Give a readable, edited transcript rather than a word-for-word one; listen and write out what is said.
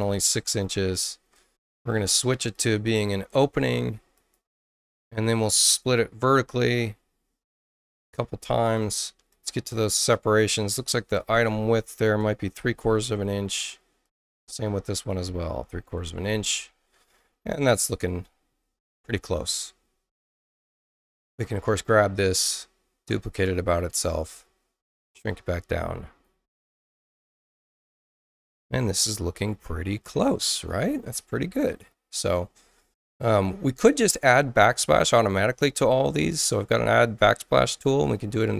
only 6 inches. We're going to switch it to being an opening, and then we'll split it vertically a couple times. Let's get to those separations. Looks like the item width there might be 3/4 of an inch. Same with this one as well, 3/4 of an inch. And that's looking pretty close. We can, of course, grab this, duplicate it about itself, shrink it back down. And this is looking pretty close, right? That's pretty good. So we could just add backsplash automatically to all these. So I've got an add backsplash tool, and we can do it in